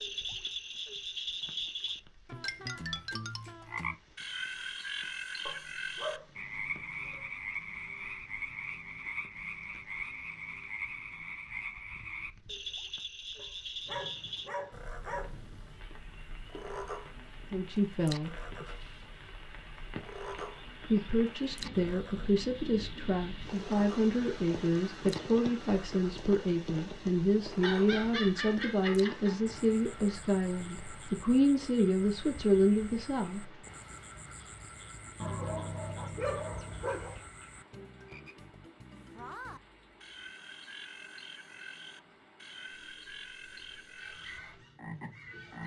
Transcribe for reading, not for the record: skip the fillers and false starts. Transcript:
Coaching fell. He purchased there a precipitous tract of 500 acres at 45 cents per acre, and this he laid out and subdivided as the city of Skyland, the Queen City of the Switzerland of the South.